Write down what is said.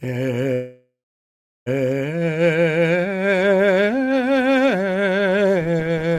(no speech)